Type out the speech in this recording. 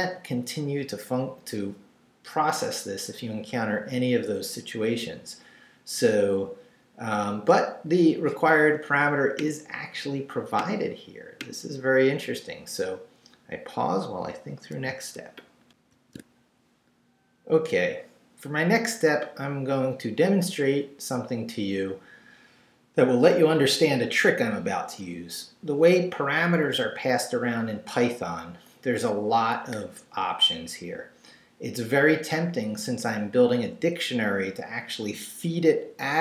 continue to process this if you encounter any of those situations. So, but the required parameter is actually provided here. This is very interesting. So I pause while I think through next step. Okay, for my next step, I'm going to demonstrate something to you that will let you understand a trick I'm about to use. The way parameters are passed around in Python, there's a lot of options here. It's very tempting, since I'm building a dictionary, to actually feed it as